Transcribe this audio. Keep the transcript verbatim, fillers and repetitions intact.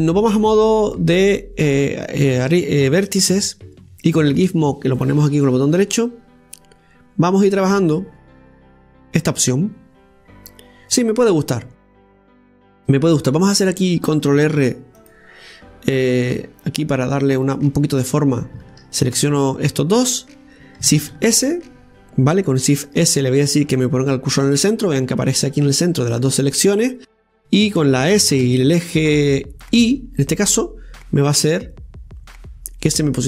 Nos vamos a modo de eh, eh, eh, vértices y con el Gizmo que lo ponemos aquí con el botón derecho vamos a ir trabajando esta opción. Sí, me puede gustar. Me puede gustar. Vamos a hacer aquí control R eh, aquí para darle una, un poquito de forma. Selecciono estos dos. Shift S. Vale, con Shift S le voy a decir que me ponga el cursor en el centro. Vean que aparece aquí en el centro de las dos selecciones. Y con la S y el eje Y, en este caso, me va a hacer que se me posicione